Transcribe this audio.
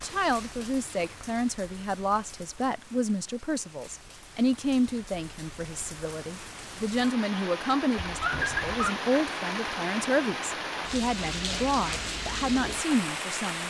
child for whose sake Clarence Hervey had lost his bet was Mr. Percival's, and he came to thank him for his civility. The gentleman who accompanied Mr. Percival was an old friend of Clarence Hervey's. He had met him abroad, but had not seen him for some